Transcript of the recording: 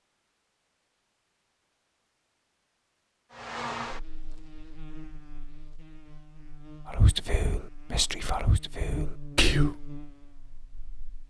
Follows the fool. Mystery follows the fool. Q.